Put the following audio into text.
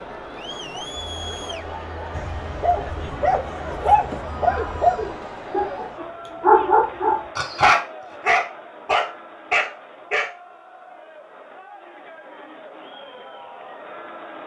(no speech)